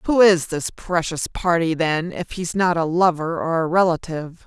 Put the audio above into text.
Who is this precious party, then, if he's not a lover or a relative?